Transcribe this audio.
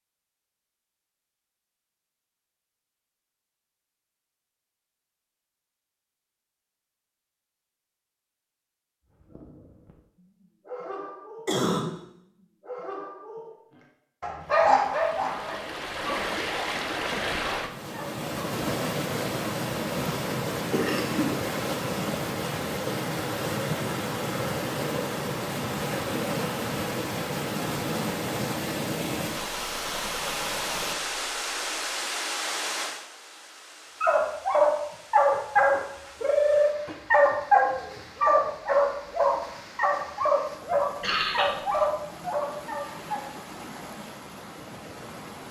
(no speech)